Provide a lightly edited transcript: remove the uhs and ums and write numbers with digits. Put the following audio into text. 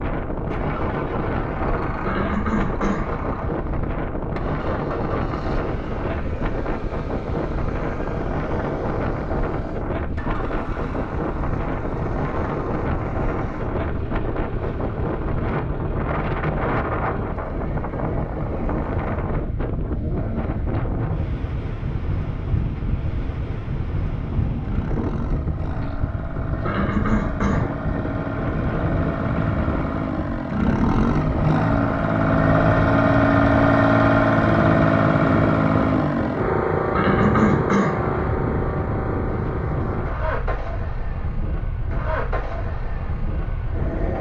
(no speech)